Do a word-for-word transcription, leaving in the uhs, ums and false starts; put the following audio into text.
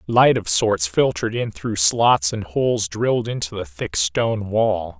Light of sorts filtered in through slots and holes drilled into the thick stone wall.